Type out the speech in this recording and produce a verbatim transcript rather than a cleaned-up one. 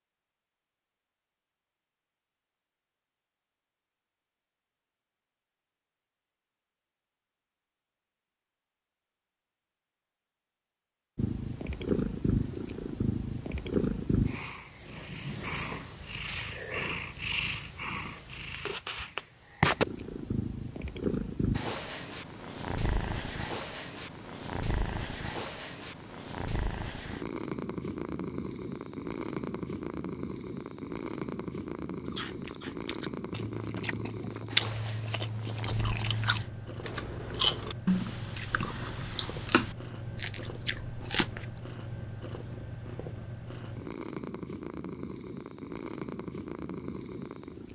(no speech)